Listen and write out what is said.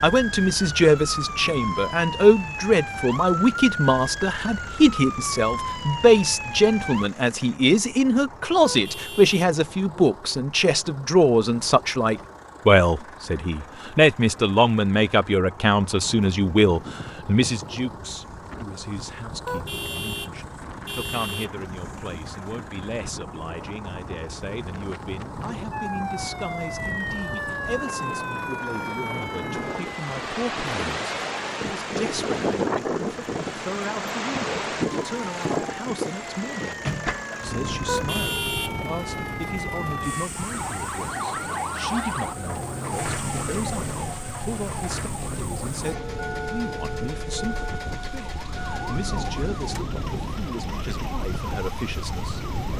I went to Mrs. Jervis's chamber, and oh dreadful, my wicked master had hid himself, base gentleman as he is, in her closet, where she has a few books and chest of drawers and such like. Well, said he, let Mr. Longman make up your accounts as soon as you will, and Mrs. Jukes, who is his housekeeper, shall come hither in your place, and won't be less obliging, I dare say, than you have been. I have been in disguise indeed, ever since my good lady your mother took me from my poor parents. It was desperately to throw her out of the window, to turn her out of the house the next morning. She says she smiled, asked if his honour did not know who it was. She did not know who it was, till he rose up, pulled off his spectacles, and said, "You want me for sympathy." Mrs. Jervis looked like a fool as much as I for her officiousness.